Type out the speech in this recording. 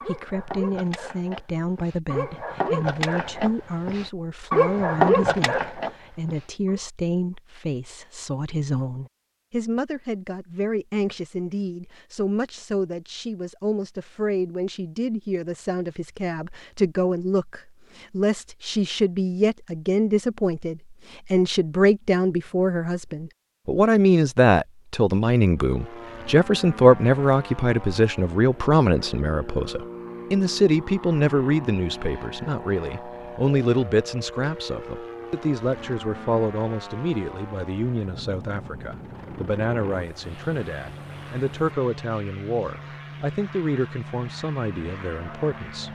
He crept in and sank down by the bed, and there 2 arms were flung around his neck, and a tear-stained face sought his own. His mother had got very anxious indeed, so much so that she was almost afraid when she did hear the sound of his cab to go and look, lest she should be yet again disappointed, and should break down before her husband. But what I mean is that, till the mining boom, Jefferson Thorpe never occupied a position of real prominence in Mariposa. In the city, people never read the newspapers, not really, only little bits and scraps of them. But these lectures were followed almost immediately by the Union of South Africa, the banana riots in Trinidad, and the Turco-Italian War. I think the reader can form some idea of their importance.